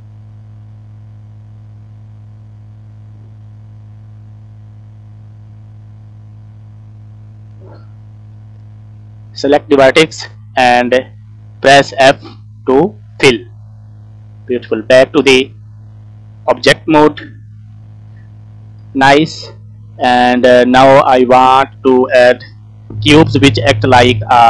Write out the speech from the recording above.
Select the vertex and press F to fill. Beautiful. Back to the object mode. Nice. And now I want to add cubes which act like a